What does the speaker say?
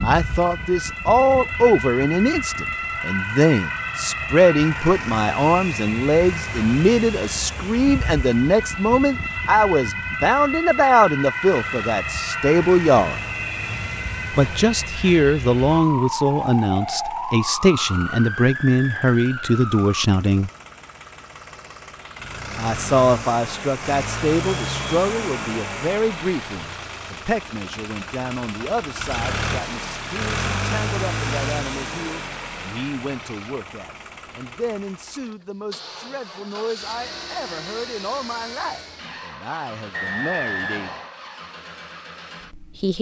I thought this all over in an instant, and then, spreading put my arms and legs, emitted a scream, and the next moment I was bounding about in the filth of that stable yard. But just here the long whistle announced a station, and the brakeman hurried to the door shouting, I saw if I struck that stable, the struggle would be a very brief one. The peck measure went down on the other side and got mysteriously tangled up in that animal's heels, and he went to work at it. And then ensued the most dreadful noise I ever heard in all my life, and I have been married 8